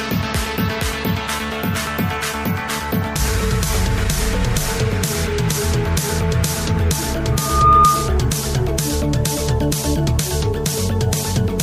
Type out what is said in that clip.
(no speech)